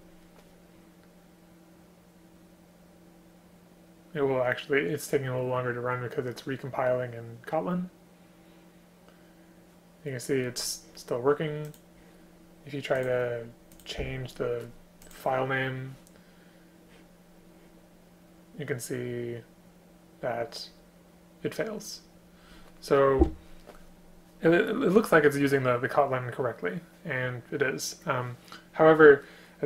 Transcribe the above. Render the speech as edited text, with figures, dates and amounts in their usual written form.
It will actually, it's taking a little longer to run because it's recompiling in Kotlin. You can see it's still working. If you try to change the file name, you can see that it fails. So it looks like it's using the Kotlin correctly, and it is. However,